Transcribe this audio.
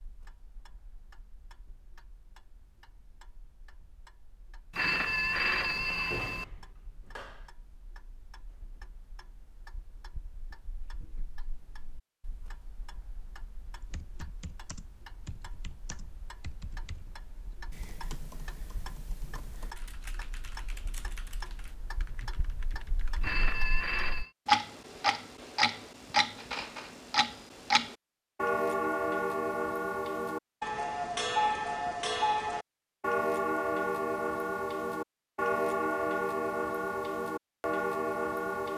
(no speech)